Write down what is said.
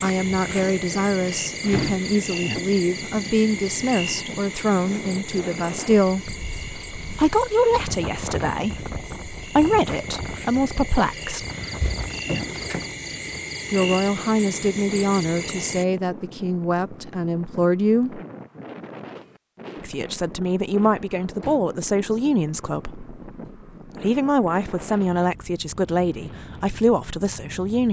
I am not very desirous, you can easily believe, of being dismissed or thrown into the Bastille. I got your letter yesterday. I read it and was perplexed. Your Royal Highness did me the honour to say that the king wept and implored you? Fiat said to me that you might be going to the ball at the Social Unions Club. Leaving my wife with Semyon Alexeyev's good lady, I flew off to the Social Unions.